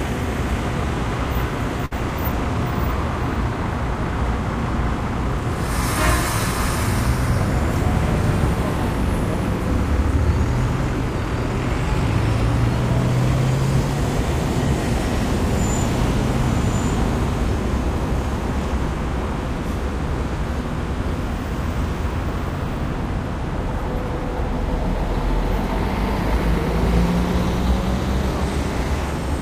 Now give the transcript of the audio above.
(no speech)